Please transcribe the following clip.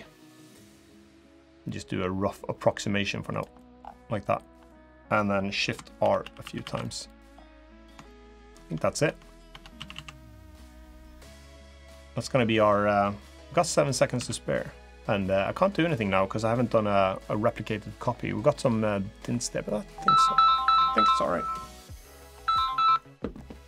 Just do a rough approximation for now, like that. And then Shift R a few times. I think that's it. That's gonna be our, we've got 7 seconds to spare. And I can't do anything now because I haven't done a replicated copy. We've got some dints there, but I think so. I think it's all right.